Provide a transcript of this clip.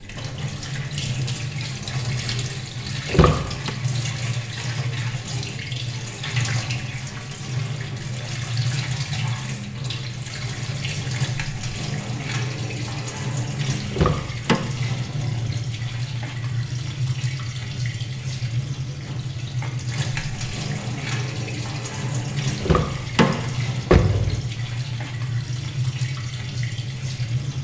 (no speech)